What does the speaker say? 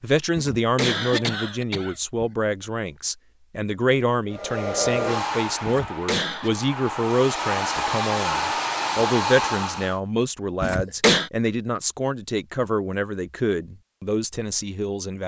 Veterans of the Army of Northern Virginia would swell Bragg's ranks, and the great army, turning its sanguine face northward, was eager for Rosecrans to come on. Although veterans now, most were lads, and they did not scorn to take cover whenever they could, those Tennessee hills and valleys.